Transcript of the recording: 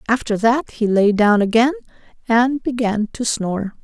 After that, he lay down again and began to snore.